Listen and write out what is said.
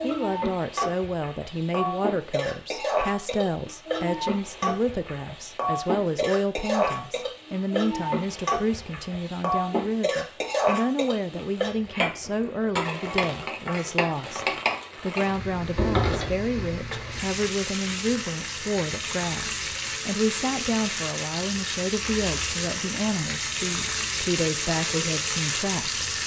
He loved art so well that he made water colors, pastels, etchings, and lithographs, as well as oil paintings. In the meantime, Mr. Preuss continued on down the river, and unaware that we had encamped so early in the day, was lost. The ground round about was very rich, covered with an exuberant sward of grass, and we sat down for a while in the shade of the oak to let the animals feed. 2 days back we had seen tracks.